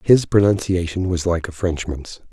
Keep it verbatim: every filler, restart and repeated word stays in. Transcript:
His pronunciation was like a Frenchman's.